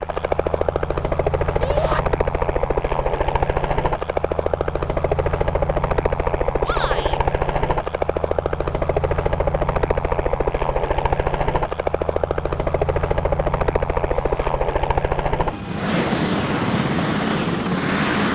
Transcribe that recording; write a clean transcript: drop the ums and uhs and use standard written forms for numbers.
(no speech)